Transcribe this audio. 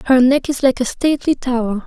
Her neck is like a stately tower.